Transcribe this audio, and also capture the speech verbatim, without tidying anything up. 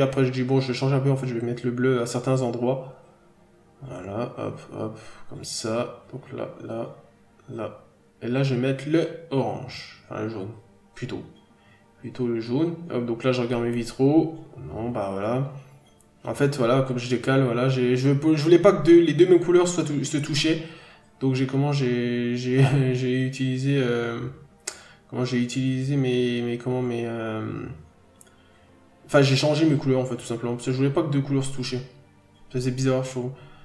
Après je dis bon, je vais changer un peu, en fait je vais mettre le bleu à certains endroits. Voilà, hop, hop, comme ça. Donc là, là, là. Et là je vais mettre le orange, enfin le jaune, plutôt. Plutôt le jaune. Hop, donc là je regarde mes vitraux. Non, bah voilà. En fait, voilà, comme je décale, voilà, je, je voulais pas que deux, les deux mêmes couleurs soient se touchaient. Donc j'ai comment j'ai j'ai utilisé euh, comment j'ai utilisé mes mes comment mes euh, enfin j'ai changé mes couleurs en fait tout simplement parce que je voulais pas que deux couleurs se touchaient. Ça c'est bizarre je trouve.